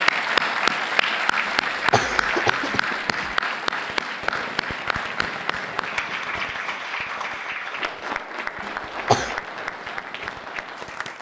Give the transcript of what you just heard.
(no speech)